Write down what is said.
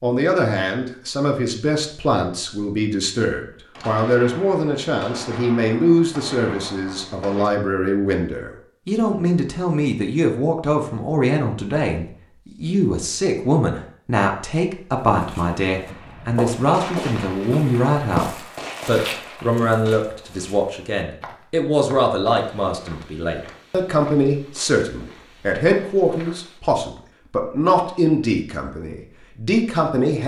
On the other hand, some of his best plants will be disturbed, while there is more than a chance that he may lose the services of a library window. You don't mean to tell me that you have walked over from Oriental today? You a sick woman. Now take a bite, my dear, and this raspberry vinegar will warm you right up. But Romoran looked at his watch again. It was rather like Marston to be late. At Company, certainly. At headquarters, possibly. But not in D Company. D Company